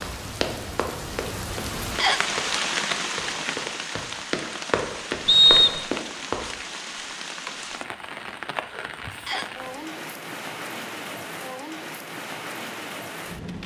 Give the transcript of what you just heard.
(no speech)